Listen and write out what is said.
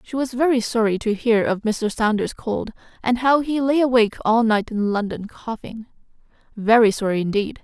She was very sorry to hear of Mr. Saunders' cold, and how he lay awake all night in London coughing. Very sorry indeed.